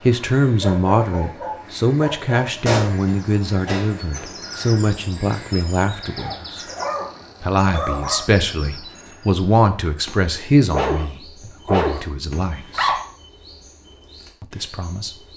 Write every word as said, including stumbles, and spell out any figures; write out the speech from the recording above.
His terms are moderate, so much cash down when the goods are delivered, so much in blackmail afterwards. Calliope, especially, was wont to express his on me according to his lights. This promise